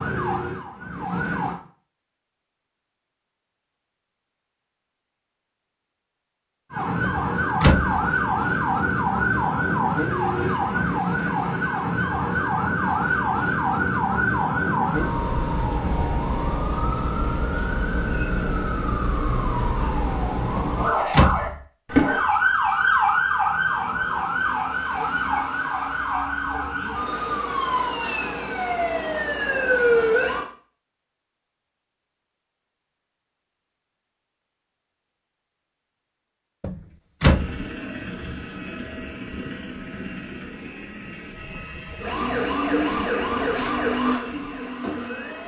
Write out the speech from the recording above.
(no speech)